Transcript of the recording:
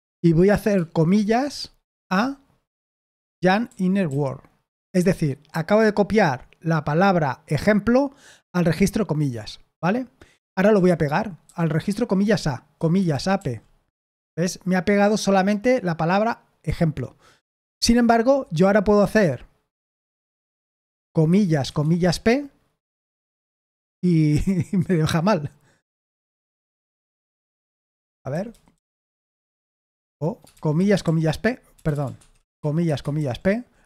y voy a hacer comillas a Jan Inner Word. Es decir, acabo de copiar la palabra ejemplo al registro comillas, ¿vale? Ahora lo voy a pegar al registro comillas AP. ¿Ves? Me ha pegado solamente la palabra ejemplo. Sin embargo, yo ahora puedo hacer comillas P y me deja mal. A ver. Comillas P, perdón. Comillas P.